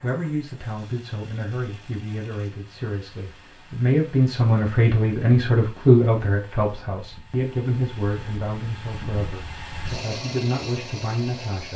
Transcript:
Whoever used the towel did so in a hurry, he reiterated seriously. It may have been someone afraid to leave any sort of clue out there at Phelps' house. He had given his word and bound himself forever, but that he did not wish to bind Natasha.